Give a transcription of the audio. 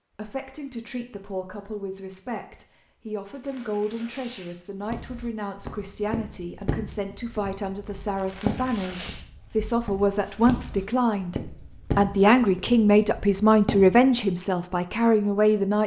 Affecting to treat the poor couple with respect, he offered them gold and treasure if the knight would renounce Christianity and consent to fight under the Saracen banners. This offer was at once declined, and the angry king made up his mind to revenge himself by carrying away the knight